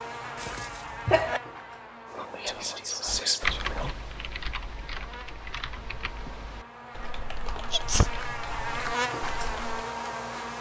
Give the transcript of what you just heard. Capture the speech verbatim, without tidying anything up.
Oh, we have steal six special mil.